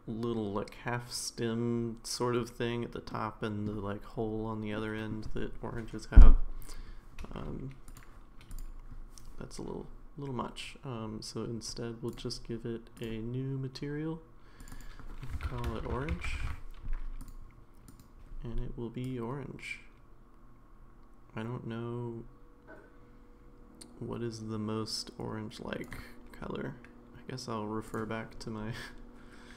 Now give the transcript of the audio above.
little like half stem sort of thing at the top and the like hole on the other end that oranges have. That's a little much. So instead we'll just give it a new material, call it orange, and it will be orange. I don't know what is the most orange-like color. I guess I'll refer back to my